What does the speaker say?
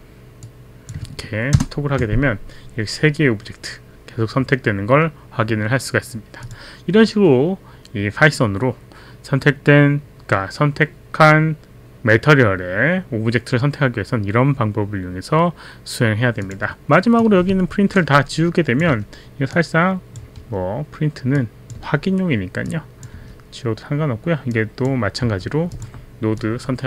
이렇게 톡을 하게 되면 이렇게 3개의 오브젝트 계속 선택되는 걸 확인을 할 수가 있습니다. 이런 식으로 이 파이썬으로 선택한 매터리얼의 오브젝트를 선택하기 위해서는 이런 방법을 이용해서 수행해야 됩니다. 마지막으로 여기 있는 프린트를 다 지우게 되면 이거 사실상 뭐 프린트는 확인용이니까요. 지워도 상관없고요. 이게 또 마찬가지로 노드 선택